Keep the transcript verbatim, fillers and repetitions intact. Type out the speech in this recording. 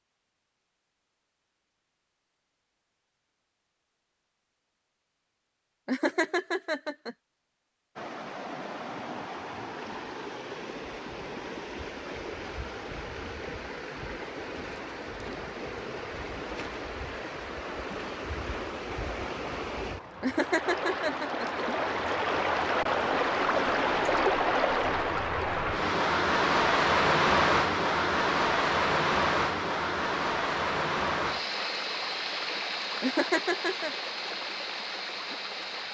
(no speech)